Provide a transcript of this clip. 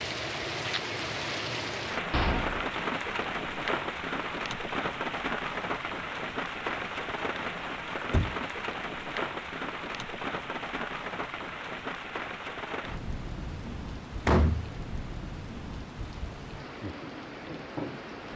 (no speech)